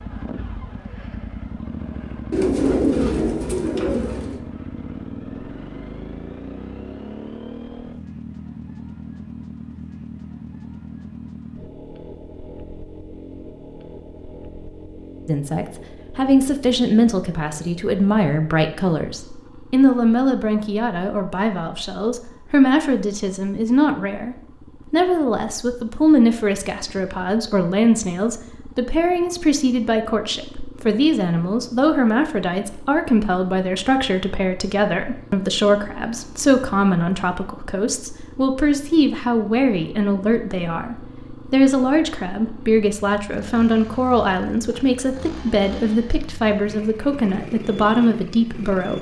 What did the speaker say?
Insects having sufficient mental capacity to admire bright colors. In the Lamellibranchiata, or bivalve shells, hermaphroditism is not rare. Nevertheless, with the pulmoniferous gasteropods, or land snails, the pairing is preceded by courtship. For these animals, though hermaphrodites are compelled by their structure to pair together, the shore crabs, so common on tropical coasts, will perceive how wary and alert they are. There is a large crab, Birgus latra, found on coral islands which makes a thick bed of the picked fibers of the coconut at the bottom of a deep burrow.